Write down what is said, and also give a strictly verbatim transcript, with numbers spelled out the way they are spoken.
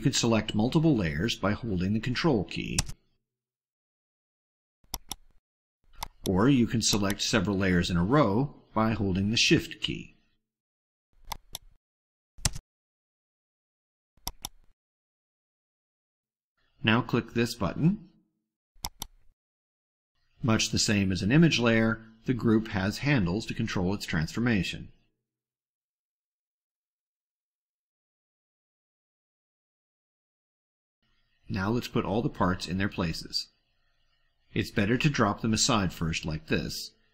You can select multiple layers by holding the Control key, or you can select several layers in a row by holding the Shift key. Now click this button. Much the same as an image layer, the group has handles to control its transformation. Now let's put all the parts in their places. It's better to drop them aside first like this,